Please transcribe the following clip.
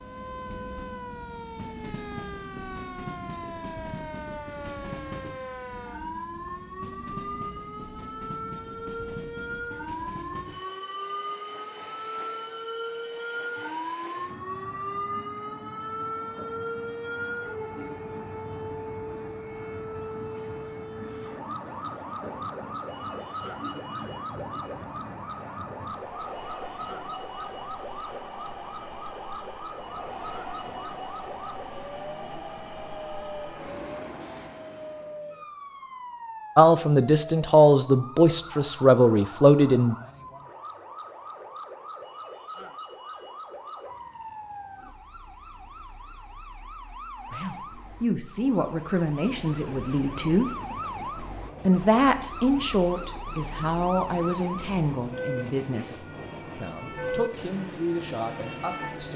While from the distant halls the boisterous revelry floated in You see what recriminations it would lead to. And that, in short, is how I was entangled in business. Took him through the shop and up the stairs.